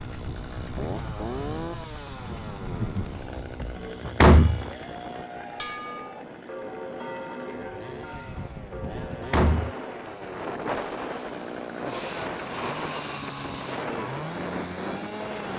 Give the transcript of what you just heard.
(no speech)